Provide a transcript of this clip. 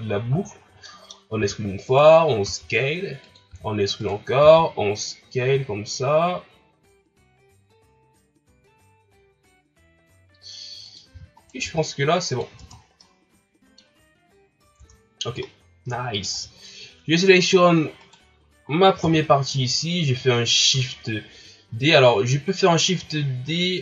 la boue. On exclut une fois, on scale, on exclut encore, on scale comme ça. Et je pense que là c'est bon. Ok, nice. Je sélectionne ma première partie ici, je fais un Shift D. Alors je peux faire un Shift D